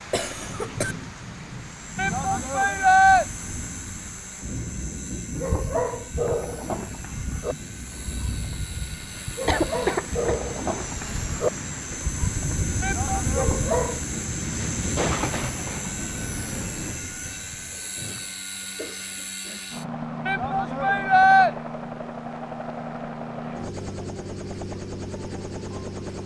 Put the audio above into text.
(no speech)